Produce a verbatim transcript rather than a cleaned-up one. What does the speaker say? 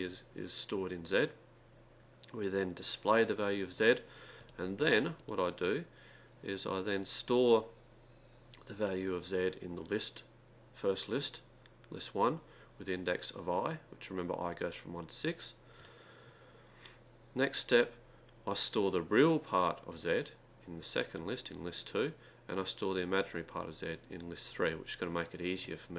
is, is stored in Z. We then display the value of Z, and then what I do is I then store the value of Z in the list, first list, list one, with the index of I, which remember I goes from one to six. Next step, I store the real part of Z in the second list, in list two, and I store the imaginary part of Z in list three, which is going to make it easier for me